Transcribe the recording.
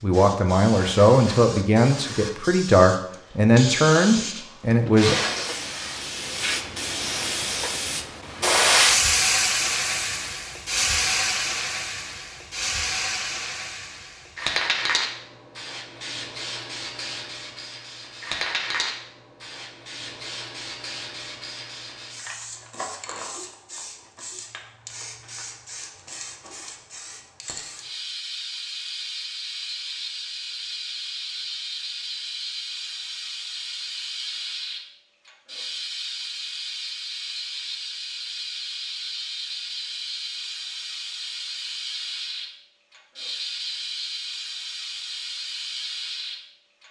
We walked a mile or so until it began to get pretty dark, and then turned, and it was